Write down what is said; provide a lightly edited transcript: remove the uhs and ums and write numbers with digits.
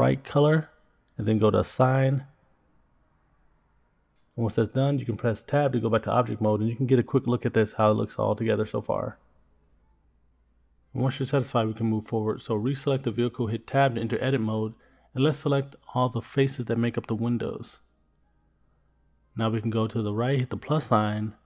right color and then go to assign. And once that's done, you can press tab to go back to object mode, and you can get a quick look at this, how it looks all together so far. And once you're satisfied, we can move forward. So reselect the vehicle, hit tab to enter edit mode, and let's select all the faces that make up the windows. Now we can go to the right, hit the plus sign,